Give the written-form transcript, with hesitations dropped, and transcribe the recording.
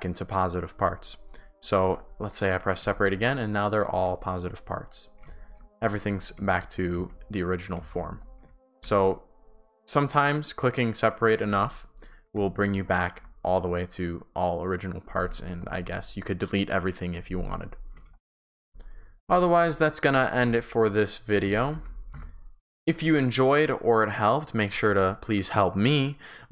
into positive parts. So let's say I press separate again, and now they're all positive parts. Everything's back to the original form. So sometimes clicking separate enough will bring you back all the way to all original parts, and I guess you could delete everything if you wanted. Otherwise, that's gonna end it for this video. If you enjoyed or it helped, make sure to please help me